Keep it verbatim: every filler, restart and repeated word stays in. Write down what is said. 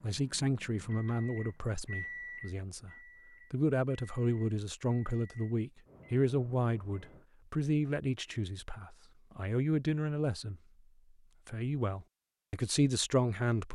"I seek sanctuary from a man that would oppress me," was the answer. "The good abbot of Holywood is a strong pillar to the weak. Here is a wide wood. Prithee, let each choose his path. I owe you a dinner and a lesson. Fare ye well." I could see the strong hand